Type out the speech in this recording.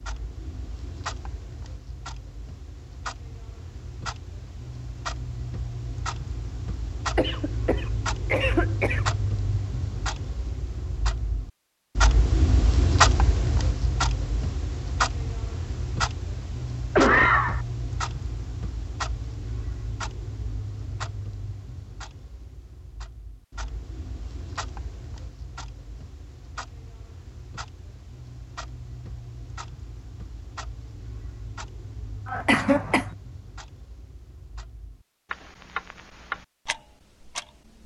(no speech)